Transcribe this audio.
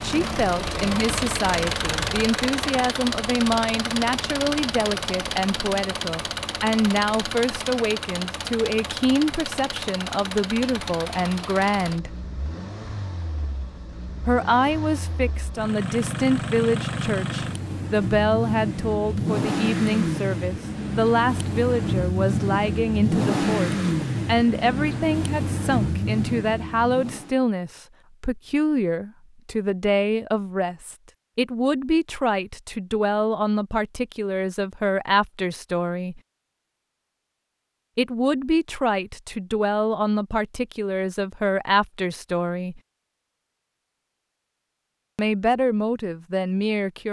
She felt in his society the enthusiasm of a mind naturally delicate and poetical, and now first awakened to a keen perception of the beautiful and grand. Her eye was fixed on the distant village church. The bell had tolled for the evening service. The last villager was lagging into the fort, and everything had sunk into that hallowed stillness peculiar to the day of rest. It would be trite to dwell on the particulars of her after-story. A better motive than mere curiosity